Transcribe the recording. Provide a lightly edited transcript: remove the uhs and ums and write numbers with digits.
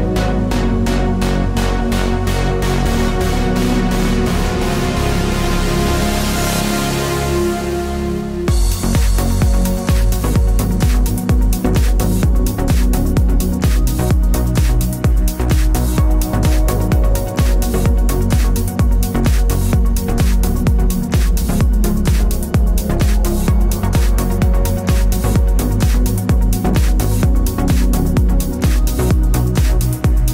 (no speech)